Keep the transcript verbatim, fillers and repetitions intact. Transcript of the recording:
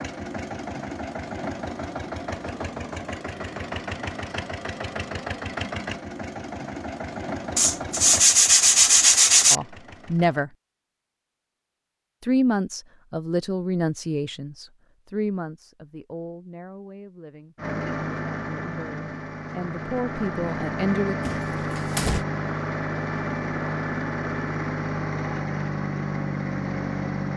Never. Three months of little renunciations. Three months of the old, narrow way of living. And the poor people at Enderlich.